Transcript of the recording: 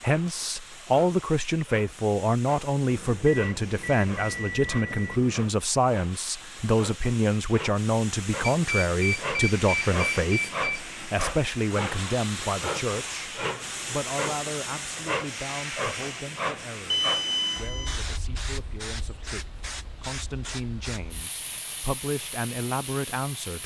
Hence, all the Christian faithful are not only forbidden to defend as legitimate conclusions of science those opinions which are known to be contrary to the doctrine of faith, especially when condemned by the Church, but are rather absolutely bound to hold them for errors, wearing the deceitful appearance of truth. Constantine James published an elaborate answer